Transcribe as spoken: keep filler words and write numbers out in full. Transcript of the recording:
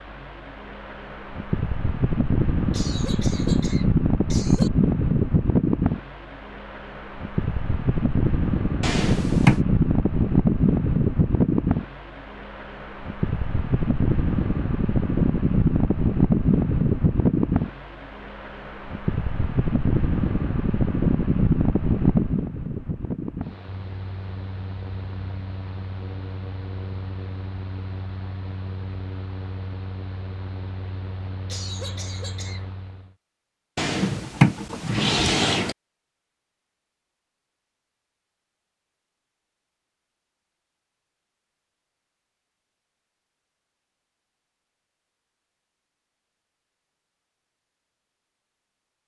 (no speech)